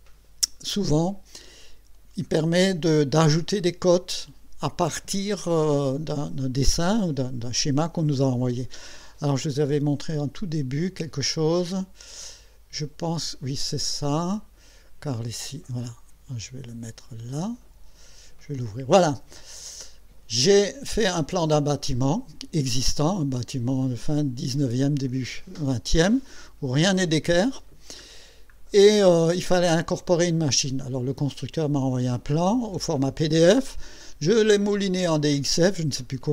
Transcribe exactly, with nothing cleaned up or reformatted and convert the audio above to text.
souvent, il permet de, d'ajouter des cotes à partir euh, d'un, d'un dessin ou d'un, d'un schéma qu'on nous a envoyé. Alors, je vous avais montré en tout début quelque chose. Je pense, oui, c'est ça. Car ici, voilà. Je vais le mettre là. Je vais l'ouvrir. Voilà. J'ai fait un plan d'un bâtiment existant, un bâtiment de fin dix-neuvième, début vingtième, où rien n'est d'équerre. Et euh, il fallait incorporer une machine. Alors le constructeur m'a envoyé un plan au format P D F. Je l'ai mouliné en D X F, je ne sais plus comment.